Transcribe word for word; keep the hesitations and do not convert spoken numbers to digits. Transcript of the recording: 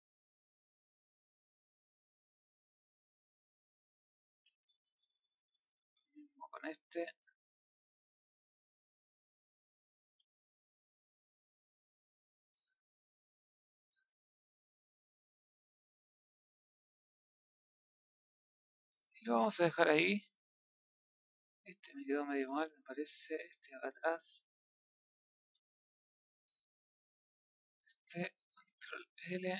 Mismo con este. Y lo vamos a dejar ahí. Este me quedó medio mal, me parece. Este de acá atrás. Este, control L.